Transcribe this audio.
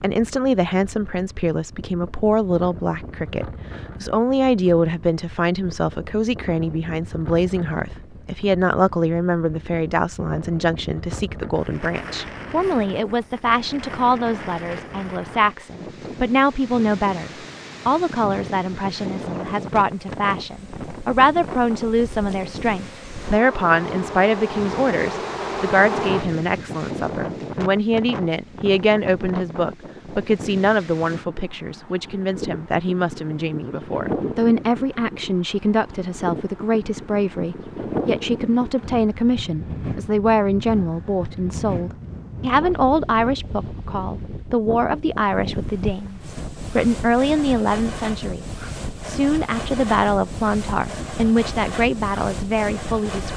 and instantly the handsome Prince Peerless became a poor little black cricket, whose only idea would have been to find himself a cozy cranny behind some blazing hearth, if he had not luckily remembered the Fairy Doucelin's injunction to seek the Golden Branch. Formerly, it was the fashion to call those letters Anglo-Saxon, but now people know better. All the colors that Impressionism has brought into fashion are rather prone to lose some of their strength. Thereupon, in spite of the king's orders, the guards gave him an excellent supper, and when he had eaten it, he again opened his book, but could see none of the wonderful pictures, which convinced him that he must have been dreaming before. Though in every action she conducted herself with the greatest bravery, yet she could not obtain a commission, as they were in general bought and sold. We have an old Irish book called The War of the Irish with the Danes, written early in the 11th century, soon after the Battle of Clontarf, in which that great battle is very fully described.